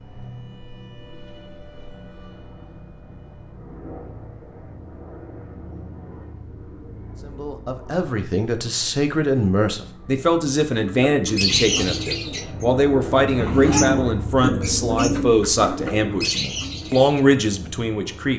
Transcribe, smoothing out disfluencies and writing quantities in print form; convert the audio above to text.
Symbol of everything that is sacred and merciful. They felt as if an advantage had been taken of them. While they were fighting a great battle in front, the sly foe sought to ambush them. Long ridges between which creeks